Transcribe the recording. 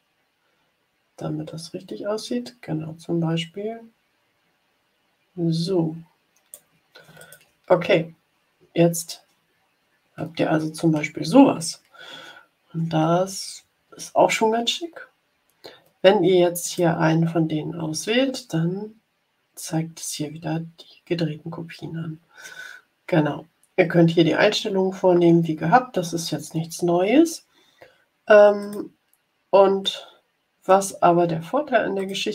damit das richtig aussieht. Genau, zum Beispiel so. Okay, jetzt habt ihr also zum Beispiel sowas. Und das ist auch schon ganz schick. Wenn ihr jetzt hier einen von denen auswählt, dann zeigt es hier wieder die gedrehten Kopien an. Genau. Ihr könnt hier die Einstellungen vornehmen, wie gehabt. Das ist jetzt nichts Neues. Und was aber der Vorteil an der Geschichte